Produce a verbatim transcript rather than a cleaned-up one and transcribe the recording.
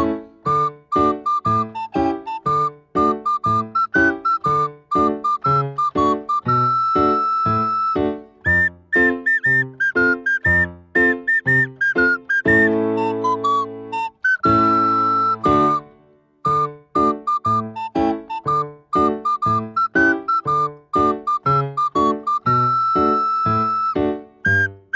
(no speech)